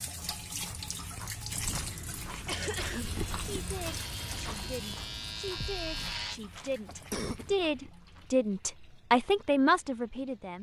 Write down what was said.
She didn't. Didn't. I think they must have repeated them.